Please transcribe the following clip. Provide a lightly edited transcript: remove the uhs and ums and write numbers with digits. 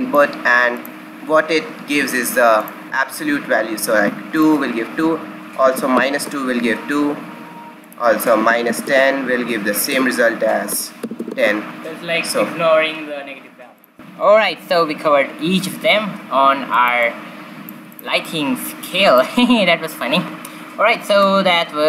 input, and what it gives is the absolute value. So like 2 will give 2, also minus 2 will give 2, also minus 10 will give the same result as 10. It's like ignoring the negative value. Alright, so we covered each of them on our lighting scale. That was funny. Alright, so that was